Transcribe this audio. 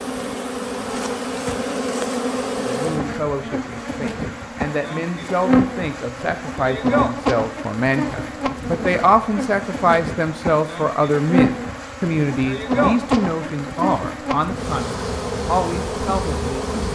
Fellowship with saints, and that men seldom think of sacrificing themselves for mankind, but they often sacrifice themselves for other men, communities. These two notions are, on the contrary, always palpably